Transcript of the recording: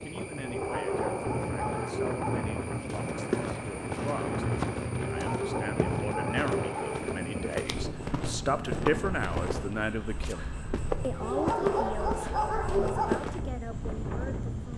Can you in any way account for the fact that so many lost clubs, I understand they ordinarily go for many days, stopped at different hours the night of the killing? All the wheels. He was about to get up when he heard the